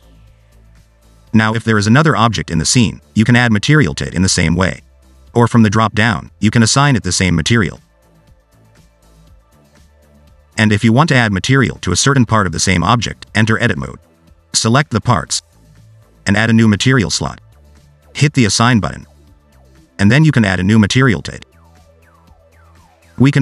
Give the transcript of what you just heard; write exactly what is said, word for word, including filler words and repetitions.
Now if there is another object in the scene, you can add material to it in the same way. Or from the drop-down, you can assign it the same material. And if you want to add material to a certain part of the same object, enter Edit mode. Select the parts, and add a new material slot. Hit the Assign button, and then you can add a new material to it. We can